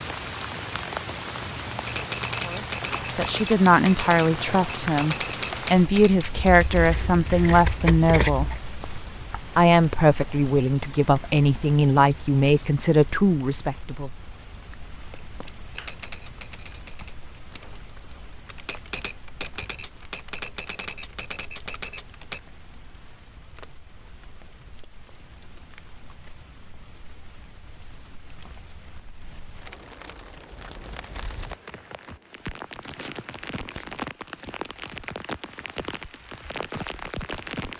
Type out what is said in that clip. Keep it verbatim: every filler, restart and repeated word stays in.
That she did not entirely trust him, and viewed his character as something less than noble. "I am perfectly willing to give up anything in life you may consider too respectable."